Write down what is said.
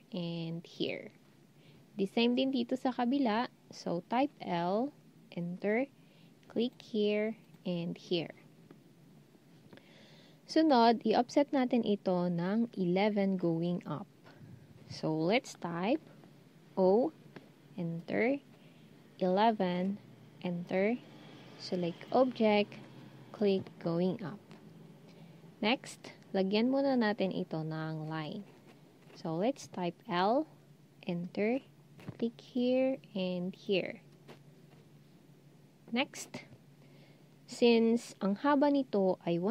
and here. The same din dito sa kabila. So, type L, enter, click here, and here. Sunod, i-offset natin ito ng 11 going up. So, let's type O, enter, 11, enter, select object, click going up. Next, lagyan muna natin ito ng line. So, let's type L, enter, click here, and here. Next, since ang haba nito ay